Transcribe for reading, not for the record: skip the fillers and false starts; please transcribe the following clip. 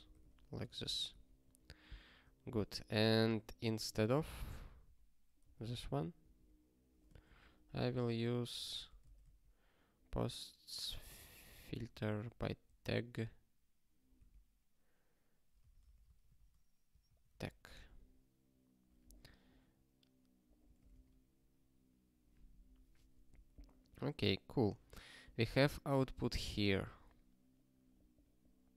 like this. Good. And instead of this one, I will use posts filter by tag tag. Okay, cool. We have output here.